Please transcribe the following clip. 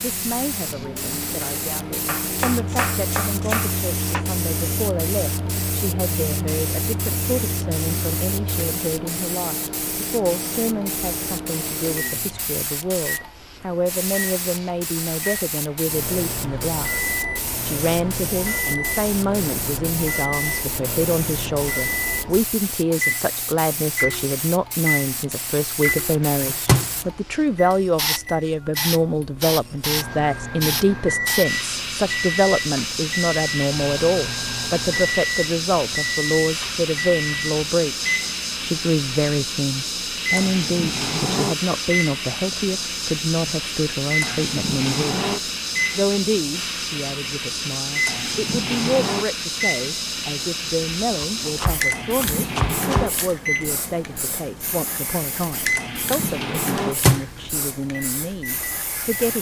This may have arisen, said Obiamu, from the fact that having gone to church the Sunday before they left, she had there heard a different sort of sermon from any she had heard in her life. Before, sermons have something to do with the history of the world. However, many of them may be no better than a withered leaf in the grass. She ran to him, and the same moment was in his arms with her head on his shoulder, weeping tears of such gladness as she had not known since the first week of their marriage. But the true value of the study of abnormal development is that, in the deepest sense, such development is not abnormal at all, but the perfected result of the laws that avenge law breach. She grew very thin, and indeed, if she had not been of the healthiest, could not have stood her own treatment many weeks. Though indeed, he added with a smile, it would be more correct to say, as if Burnmelling were part of Thornwood, for that was the real state of the case once upon a time. Also, if she was in any need, forgetting